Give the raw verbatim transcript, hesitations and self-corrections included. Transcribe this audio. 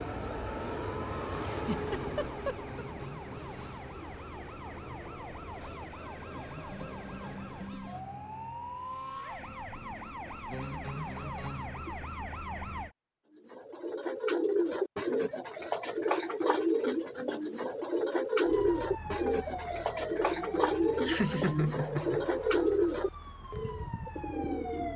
(no speech)